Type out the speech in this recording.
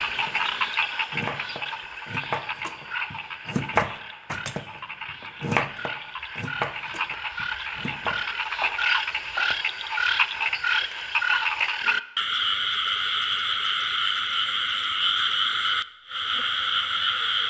(no speech)